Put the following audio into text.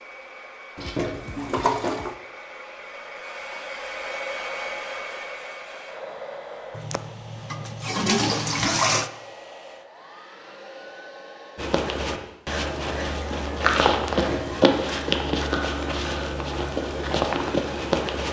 (no speech)